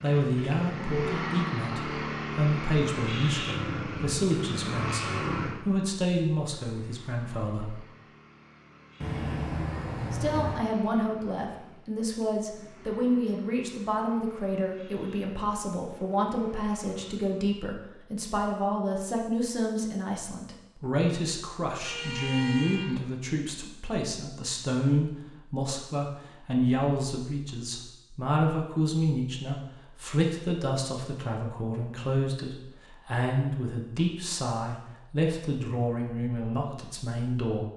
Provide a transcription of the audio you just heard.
They were the Yard Porker Ignat and the page boy Mishka, Vasilich's grandson, who had stayed in Moscow with his grandfather. Still, I had one hope left, and this was that when we had reached the bottom of the crater, it would be impossible for want of a passage to go deeper, in spite of all the Saknussems in Iceland. Greatest crush during the movement of the troops took place at the Stone, Moskva, and Yalza bridges. Marva Kuzminichna flicked the dust off the clavichord and closed it, and, with a deep sigh, left the drawing room and knocked its main door.